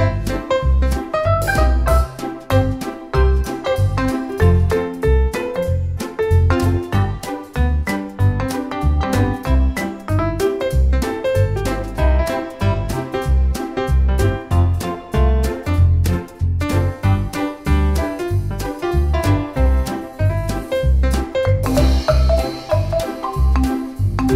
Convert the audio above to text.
(no speech)